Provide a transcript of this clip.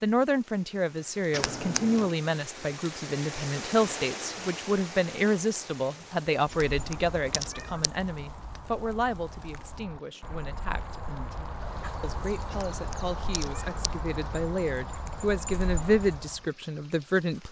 The northern frontier of Assyria was continually menaced by groups of independent hill states, which would have been irresistible had they operated together against a common enemy, but were liable to be extinguished when attacked. His great palace at Kalkhi was excavated by Layard, who has given a vivid description of the verdant